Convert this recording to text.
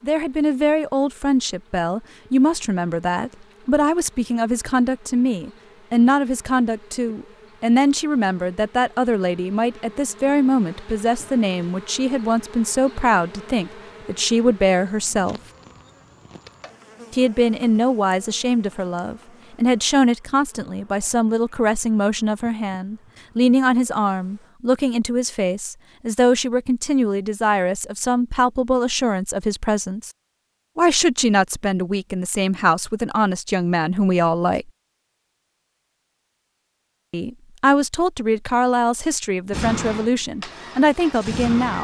There had been a very old friendship, Belle. You must remember that. But I was speaking of his conduct to me, and not of his conduct to... And then she remembered that that other lady might at this very moment possess the name which she had once been so proud to think that she would bear herself. He had been in no wise ashamed of her love, and had shown it constantly by some little caressing motion of her hand, leaning on his arm, looking into his face, as though she were continually desirous of some palpable assurance of his presence. Why should she not spend a week in the same house with an honest young man whom we all like? I was told to read Carlyle's History of the French Revolution, and I think I'll begin now.